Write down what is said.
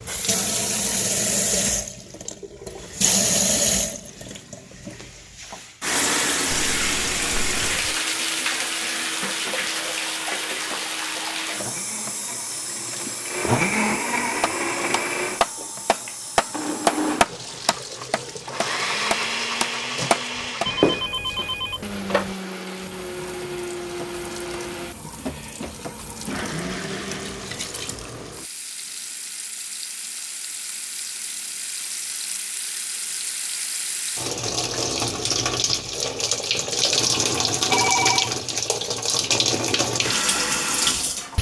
(no speech)